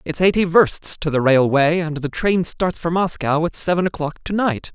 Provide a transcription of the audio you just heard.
It's 80 versts to the railway, and the train starts for Moscow at 7 o'clock tonight.